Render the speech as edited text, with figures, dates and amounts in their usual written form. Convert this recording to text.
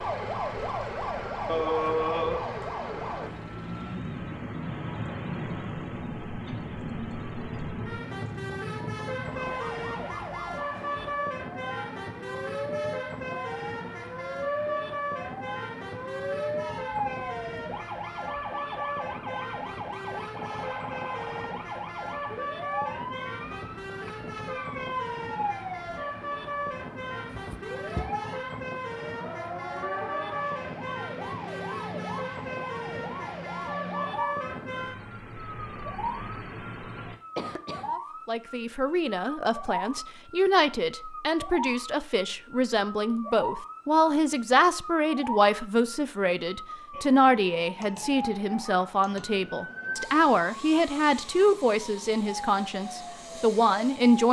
Like the farina of plants, united and produced a fish resembling both. While his exasperated wife vociferated, Thénardier had seated himself on the table. For the next hour, he had had two voices in his conscience, the one enjoining